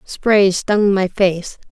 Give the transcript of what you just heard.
Spray stung my face.